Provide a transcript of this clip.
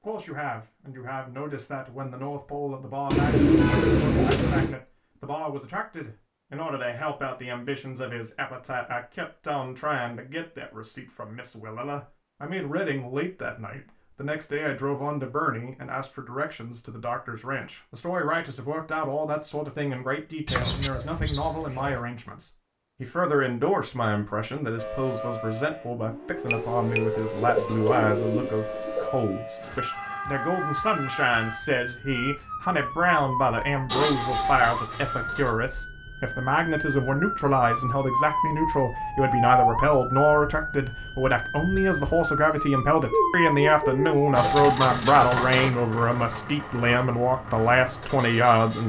Of course you have, and you have noticed that when the north pole of the bar magnet pointed toward the west magnet, the bar was attracted. In order to help out the ambitions of his appetite, I kept on trying to get that receipt from Miss Willella. I made Redding late that night. The next day I drove on to Bernie and asked for directions to the doctor's ranch. The story writers have worked out all that sort of thing in great detail, and there is nothing novel in my arrangements." He further endorsed my impression that his pose was resentful by fixing upon me with his light blue eyes a look of cold suspicion. "The golden sunshine," says he, "honey browned by the ambrosial fires of Epicurus. If the magnetism were neutralized and held exactly neutral, it would be neither repelled nor attracted, but would act only as the force of gravity impelled it. 3 in the afternoon, I throwed my bridle rein over a mesquite limb and walked the last 20 yards